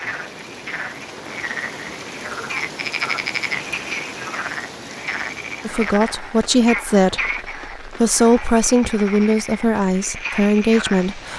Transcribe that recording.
I forgot what she had said, her soul pressing to the windows of her eyes, her engagement,